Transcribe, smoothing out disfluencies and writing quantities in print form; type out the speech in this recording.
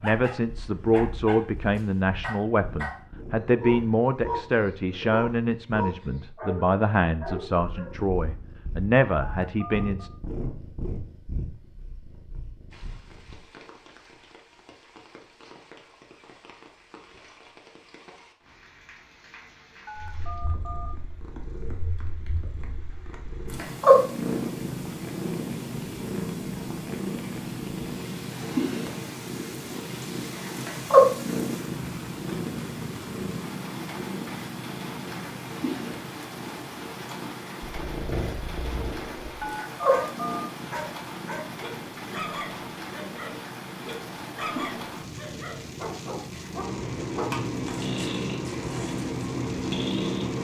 Never since the broadsword became the national weapon had there been more dexterity shown in its management than by the hands of Sergeant Troy, and never had he been